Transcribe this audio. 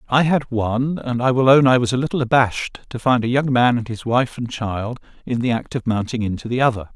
I had one, and I will own I was a little abashed to find a young man and his wife and child in the act of mounting into the other.